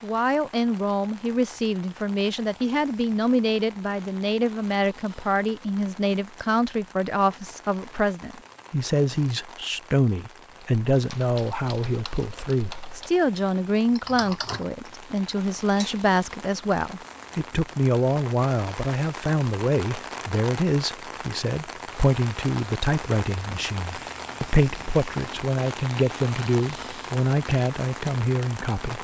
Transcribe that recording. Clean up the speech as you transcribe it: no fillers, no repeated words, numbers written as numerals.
While in Rome, he received information that he had been nominated by the Native American Party in his native country for the office of president. He says he's stony and doesn't know how he'll pull through. Still, Johnny Green clung to it and to his lunch basket as well. It took me a long while, but I have found the way. There it is, he said, pointing to the typewriting machine. I paint portraits when I can get them to do. When I can't, I come here and copy.